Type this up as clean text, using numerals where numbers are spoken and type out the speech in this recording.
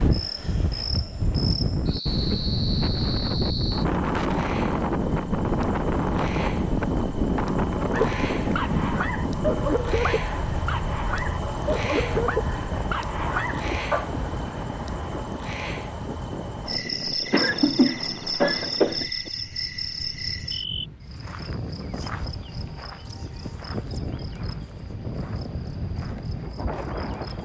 (no speech)